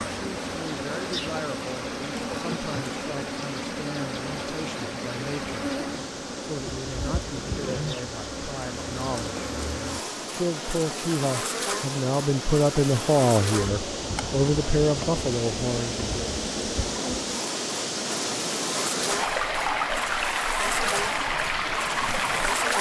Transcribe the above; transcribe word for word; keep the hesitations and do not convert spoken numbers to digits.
It's very desirable sometimes try to understand the limitations of our nature so that we may not be carried away by pride of knowledge. Killed poor Kiva have now been put up in the hall here over the pair of buffalo horns.